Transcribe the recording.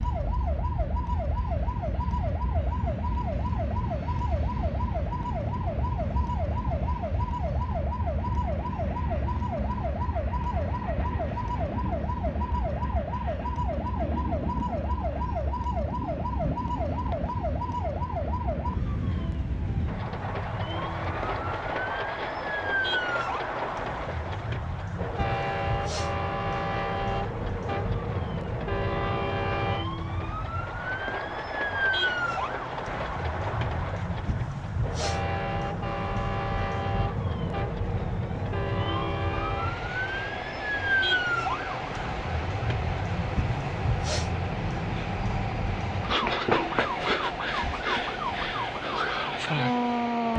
(no speech)